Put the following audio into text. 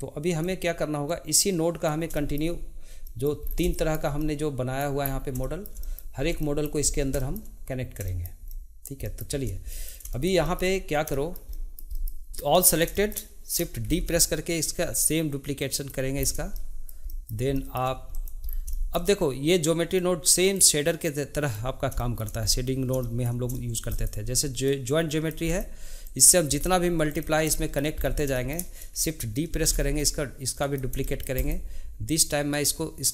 तो अभी हमें क्या करना होगा, इसी नोड का हमें कंटिन्यू जो 3 तरह का हमने जो बनाया हुआ है यहाँ पे मॉडल, हर एक मॉडल को इसके अंदर हम कनेक्ट करेंगे। ठीक है, तो चलिए अभी यहाँ पे क्या करो, all selected, shift D press करके इसका सेम डुप्लीकेशन करेंगे इसका। देन आप अब देखो ये ज्योमेट्री नोड सेम शेडर के तरह आपका काम करता है। शेडिंग नोड में हम लोग यूज़ करते थे, जैसे जॉइंट ज्योमेट्री है, इससे हम जितना भी मल्टीप्लाई इसमें कनेक्ट करते जाएंगे, शिफ्ट डी प्रेस करेंगे, इसका भी डुप्लीकेट करेंगे। दिस टाइम मैं इसको